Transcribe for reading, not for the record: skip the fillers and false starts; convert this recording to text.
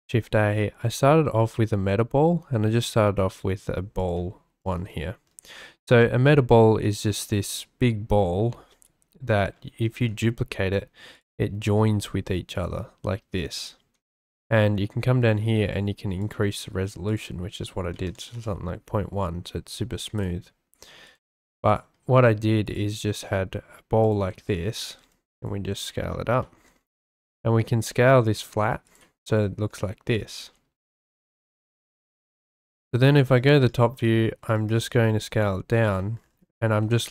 Shift A, I started off with a meta ball, and I just started off with a ball 1 here. So a meta ball is just this big ball that if you duplicate it, it joins with each other like this. And you can come down here and you can increase the resolution, which is what I did, so something like 0.1, so it's super smooth. But what I did is just had a ball like this, and we just scale it up. And we can scale this flat, so it looks like this. So then if I go to the top view, I'm just going to scale it down, and I'm just